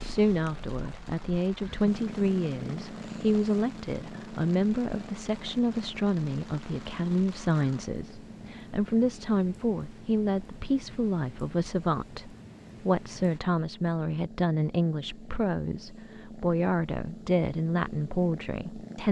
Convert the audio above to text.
Soon afterward, at the age of 23 years, he was elected a member of the section of astronomy of the Academy of Sciences, and from this time forth he led the peaceful life of a savant. What Sir Thomas Malory had done in English prose, Boiardo did in Latin poetry.